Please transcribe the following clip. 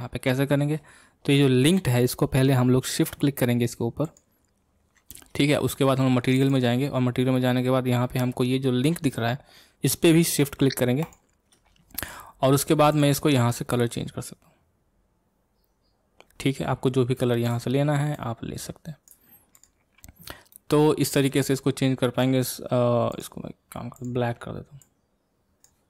यहाँ पे कैसे करेंगे, तो ये जो लिंक्ड है इसको पहले हम लोग शिफ्ट क्लिक करेंगे इसके ऊपर, ठीक है। उसके बाद हम मटेरियल में जाएंगे और मटेरियल में जाने के बाद यहाँ पे हमको ये जो लिंक दिख रहा है इस पर भी शिफ्ट क्लिक करेंगे और उसके बाद मैं इसको यहाँ से कलर चेंज कर सकता हूँ, ठीक है। आपको जो भी कलर यहाँ से लेना है आप ले सकते हैं। तो इस तरीके से इसको चेंज कर पाएंगे। इसको मैं काम कर ब्लैक कर देता हूँ।